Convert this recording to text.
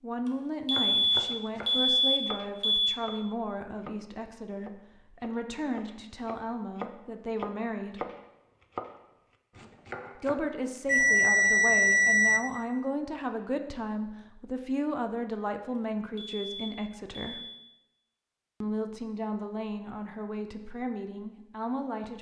One moonlit night, she went for a sleigh drive with Charlie Moore of East Exeter, and returned to tell Alma that they were married. Gilbert is safely out of the way, and now I am going to have a good time with a few other delightful men creatures in Exeter. Lilting down the lane on her way to prayer meeting, Alma lighted